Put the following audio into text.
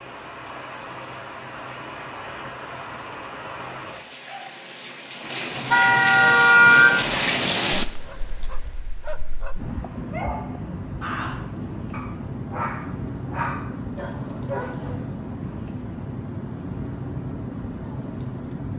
(no speech)